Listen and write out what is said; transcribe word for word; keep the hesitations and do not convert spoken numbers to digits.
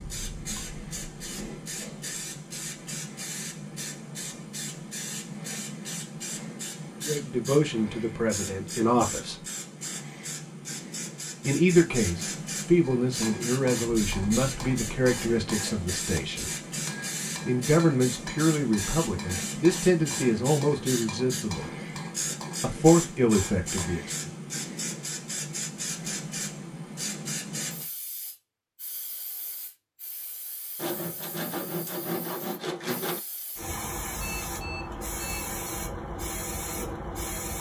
Great devotion to the president in office. In either case, feebleness and irresolution must be the characteristics of the station. In governments purely Republican, this tendency is almost irresistible. A fourth ill effect of this.